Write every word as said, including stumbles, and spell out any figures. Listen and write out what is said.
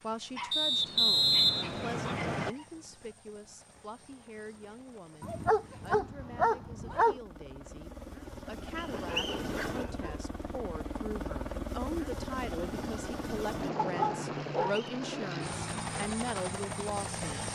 While she trudged home, a pleasant, inconspicuous, fluffy-haired young woman, undramatic as a field daisy, a cataract of protest poured through her, owned the title because he collected rents, wrote insurance, and meddled with lawsuits.